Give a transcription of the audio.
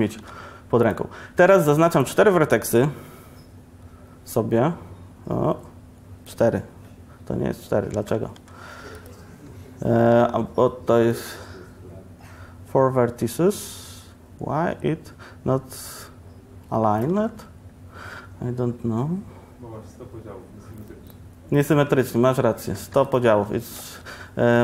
mieć pod ręką. Teraz zaznaczam 4 werteksy sobie. O, 4. To nie jest 4. Dlaczego? Bo to jest 4 vertices. Why it not aligned? I don't know. Bo masz 100 podziałów niesymetrycznie. Niesymetrycznie, masz rację. 100 podziałów.